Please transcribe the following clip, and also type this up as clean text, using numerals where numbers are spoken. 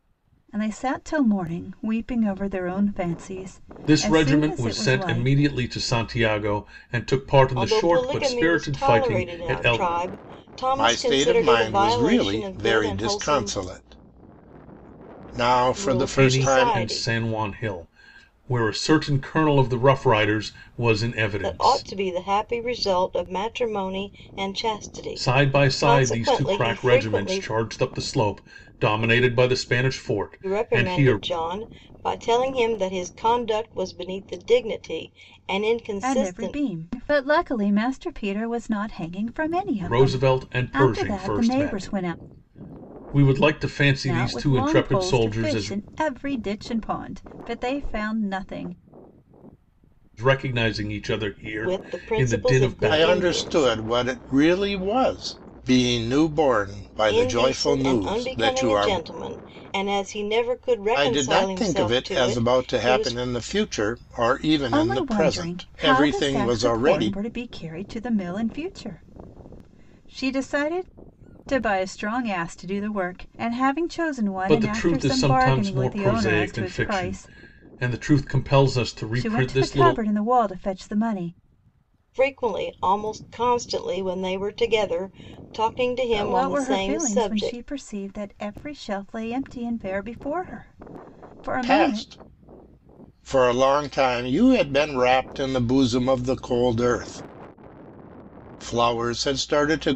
And they sat till morning, weeping over their own fancies. This regiment was sent immediately to Santiago, and took part in the short but spirited fighting at El Tribe. My state of mind was really very disconsolate. Now, for the first time in San Juan Hill, where a certain colonel of the Rough Riders was in evidence. That ought to be the happy result of matrimony and chastity. Side by side, these two crack regiments charged up the slope, dominated by the Spanish fort, and here John by telling him that his conduct was beneath the dignity and inconsistent. At every beam. But luckily, Master Peter was not hanging from any of them. Roosevelt and Pershing first met. The neighbors went out. We would like to fancy these two intrepid soldiers as in every ditch and pond, but they found nothing. Recognizing each other here in the din of battle. I understood what it really was, being newborn by the joyful news that you are a gentleman, and as he never could reconcile himself to it, I did not think of it as about to happen in the future, or even in the present. Everything was already to be carried to the mill in future. She decided to buy a strong ass to do the work, and having chosen one, but the truth is sometimes more prosaic than fiction, and the truth compels us to reprint this little... She went to the cupboard in the wall to fetch the money. Frequently, almost constantly, when they were together, talking to him on the same subject. What were her feelings when she perceived that every shelf lay empty and bare before her? For a moment. For a long time you had been wrapped in the bosom of the cold earth. Flowers had started to